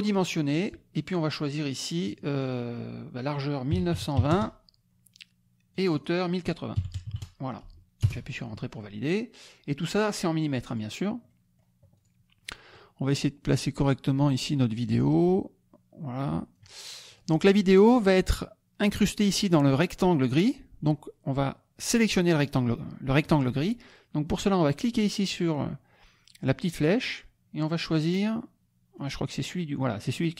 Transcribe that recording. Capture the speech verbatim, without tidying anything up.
redimensionner, et puis on va choisir ici euh, bah, largeur mille neuf cent vingt et hauteur mille quatre-vingts. Voilà, j'appuie sur entrée pour valider, et tout ça c'est en millimètres hein, bien sûr. On va essayer de placer correctement ici notre vidéo. Voilà. Donc la vidéo va être incrustée ici dans le rectangle gris, donc on va sélectionner le rectangle, le rectangle gris. Donc pour cela on va cliquer ici sur la petite flèche, et on va choisir, je crois que c'est celui du, voilà, c'est celui